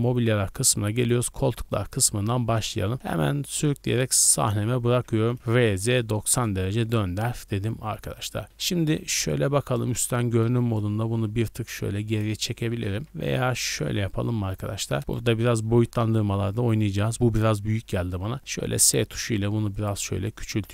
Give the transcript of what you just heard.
mobilyalar kısmına geliyoruz. Koltuklar kısmından başlayalım. Hemen sürükleyerek sahneme bırakıyorum. RZ 90 derece dönder dedim arkadaşlar. Şimdi şöyle bakalım, üstten görünüm modunda bunu bir tık şöyle geriye çekebilirim. Veya şöyle yapalım mı arkadaşlar? Burada biraz boyutlandırmalarda oynayacağız. Bu biraz büyük geldi bana. Şöyle S tuşu ile bunu biraz şöyle küçültüyorum.